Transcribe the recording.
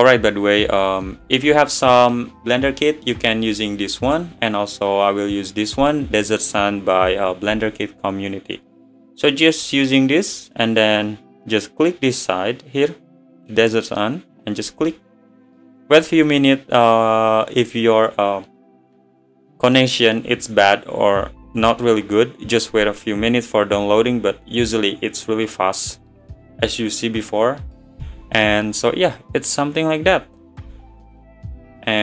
Alright, by the way, if you have some Blender kit, you can using this one, and also I will use this one, Desert Sun by Blender Kit Community. So just using this, and then just click this side here, Desert Sun, and just click. Wait a few minutes if your connection it's bad or not really good. Just wait a few minutes for downloading, but usually it's really fast as you see before. And so yeah, it's something like that.